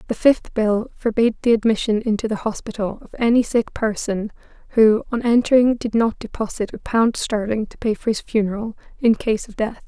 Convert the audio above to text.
The fifth bill forbade the admission into the hospital of any sick person who, on entering, did not deposit £1 sterling to pay for his funeral in case of death.